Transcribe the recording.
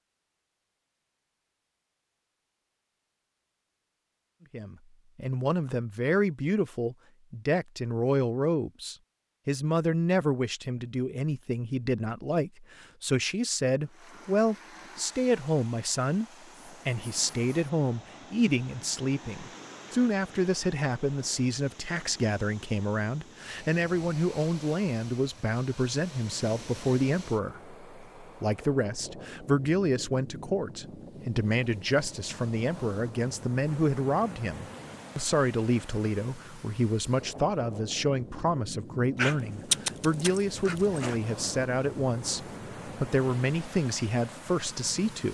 him, and one of them very beautiful, decked in royal robes. His mother never wished him to do anything he did not like, so she said, "Well, stay at home, my son." And he stayed at home, eating and sleeping. Soon after this had happened, the season of tax gathering came around, and everyone who owned land was bound to present himself before the emperor. Like the rest, Virgilius went to court and demanded justice from the emperor against the men who had robbed him. Sorry to leave Toledo, where he was much thought of as showing promise of great learning. Virgilius would willingly have set out at once, but there were many things he had first to see to.